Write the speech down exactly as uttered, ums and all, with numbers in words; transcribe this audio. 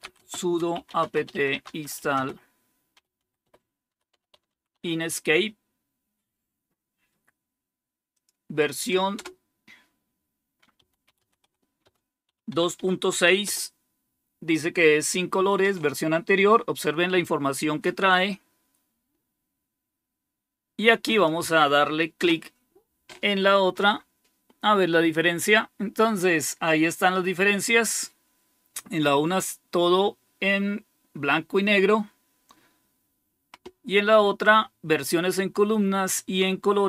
sudo apt install Inkscape versión dos punto seis. Dice que es sin colores, versión anterior. Observen la información que trae. Y aquí vamos a darle clic en la otra a ver la diferencia. Entonces ahí están las diferencias. En la una es todo en blanco y negro. Y en la otra versiones en columnas y en colores.